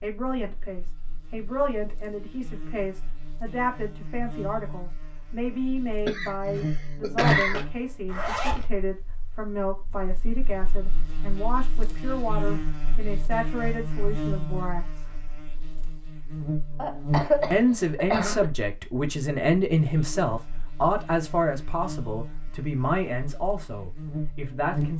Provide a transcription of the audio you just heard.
A brilliant paste. A brilliant and adhesive paste, adapted to fancy articles, may be made by dissolving casein precipitated from milk by acetic acid and washed with pure water in a saturated solution of borax. Ends of any subject which is an end in himself ought as far as possible to be my ends also, if that can